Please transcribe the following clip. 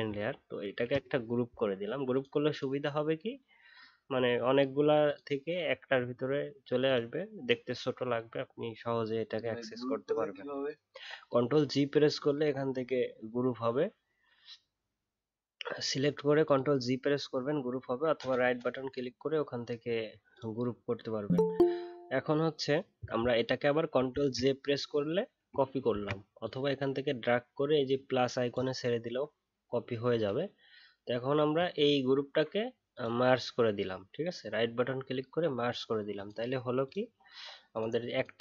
Layer. তো এটাকে একটা গ্রুপ করে দিলাম। গ্রুপ করলে সুবিধা হবে কি, মানে অনেকগুলা থেকে একটার ভিতরে চলে আসবে, দেখতে ছোট লাগবে, আপনি সহজে এটাকে অ্যাক্সেস করতে পারবেন। কন্ট্রোল জি প্রেস করলে এখান থেকে গ্রুপ হবে, সিলেক্ট করে কন্ট্রোল জি প্রেস করবেন, গ্রুপ হবে, অথবা রাইট বাটন ক্লিক করে ওখান থেকে গ্রুপ করতে পারবেন। এখন হচ্ছে আমরা এটাকে আবার কন্ট্রোল জে প্রেস করলে কপি করলাম, অথবা এখান থেকে ড্র্যাগ করে এই যে প্লাস আইকনে ছেড়ে দিলেও কপি হয়ে যাবে। তো এখন আমরা এই গ্রুপটাকে মার্জ করে দিলাম, ঠিক আছে, রাইট বাটন ক্লিক করে মার্জ করে দিলাম। তাইলে হলো কি, আমাদের একটা